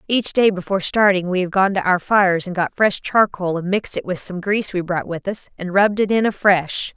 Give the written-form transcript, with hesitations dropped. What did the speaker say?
Each day before starting, we have gone to our fires and got fresh charcoal and mixed it with some grease we brought with us and rubbed it in afresh.